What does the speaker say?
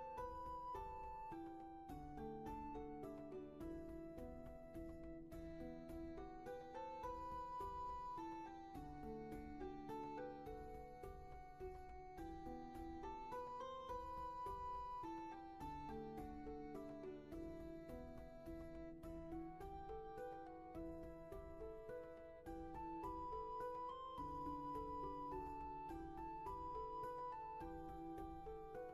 (no speech)